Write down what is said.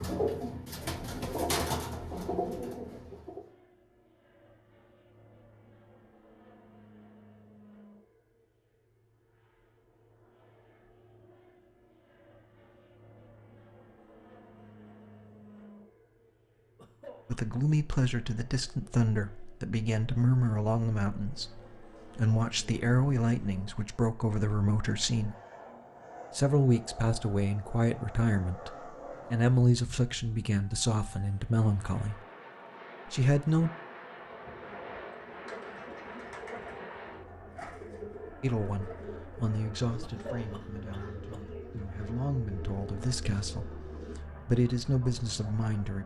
With a gloomy pleasure to the distant thunder that began to murmur along the mountains, and watched the arrowy lightnings which broke over the remoter scene. Several weeks passed away in quiet retirement, and Emily's affliction began to soften into melancholy. She had no fatal one on the exhausted frame of Madame Antoine. I have long been told of this castle, but it is no business of mine to